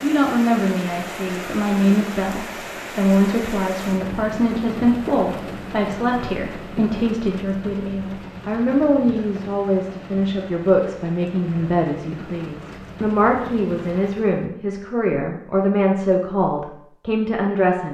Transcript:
You don't remember me, I see, but my name is Belle. And once or twice when the parsonage has been full, I've slept here and tasted your good ale. I remember when you used always to finish up your books by making them bed as you pleased. The Marquis was in his room. His courier, or the man so called, came to undress him.